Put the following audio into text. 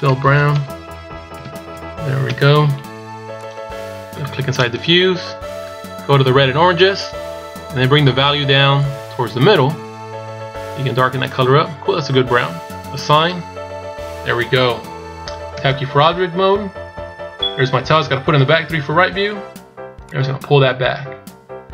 Bill Brown. There we go. Let's click inside diffuse, go to the red and oranges, and then bring the value down towards the middle. You can darken that color up. Cool, that's a good brown. Assign. There we go. Tab key for object mode. There's my tails. Got to put in the back 3 for right view. I'm just going to pull that back.